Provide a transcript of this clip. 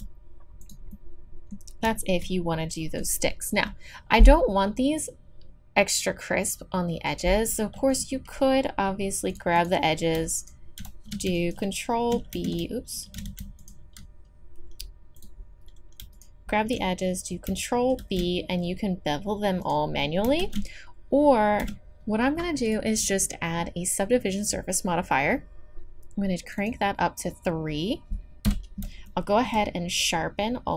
That's if you want to do those sticks. Now, I don't want these extra crisp on the edges, so of course you could obviously grab the edges, do Control B, oops, grab the edges, do Control B, and you can bevel them all manually. Or what I'm going to do is just add a subdivision surface modifier. I'm going to crank that up to 3. I'll go ahead and sharpen all